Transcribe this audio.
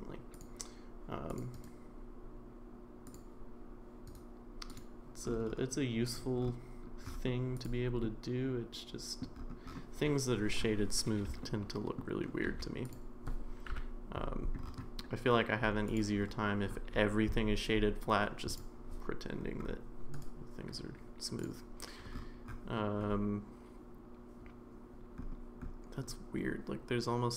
It's a useful thing to be able to do. It's just things that are shaded smooth tend to look really weird to me. I feel like I have an easier time if everything is shaded flat, just pretending that things are smooth. That's weird. Like there's almost